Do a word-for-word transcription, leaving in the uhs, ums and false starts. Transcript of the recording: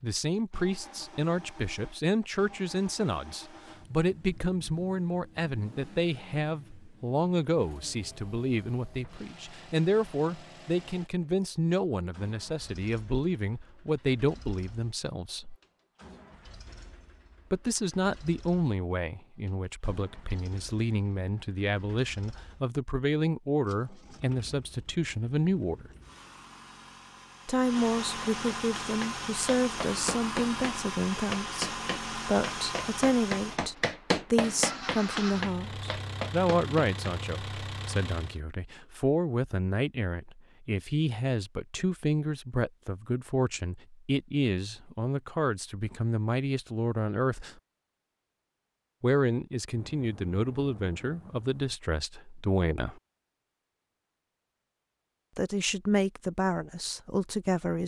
the same priests and archbishops and churches and synods, but it becomes more and more evident that they have long ago ceased to believe in what they preach, and therefore they can convince no one of the necessity of believing what they don't believe themselves. But this is not the only way in which public opinion is leading men to the abolition of the prevailing order and the substitution of a new order. Time was we could give them who served us something better than thanks, but at any rate, these come from the heart. Thou art right, Sancho, said Don Quixote, for with a knight-errant, if he has but two fingers' breadth of good fortune, it is on the cards to become the mightiest lord on earth, wherein is continued the notable adventure of the distressed duenna. That he should make the Baroness altogether is